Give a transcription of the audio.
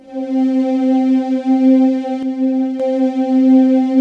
(no speech)